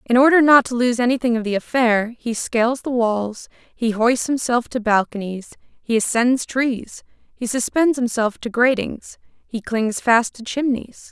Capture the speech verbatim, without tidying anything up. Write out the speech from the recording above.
In order not to lose anything of the affair, he scales the walls, he hoists himself to balconies, he ascends trees, he suspends himself to gratings, he clings fast to chimneys.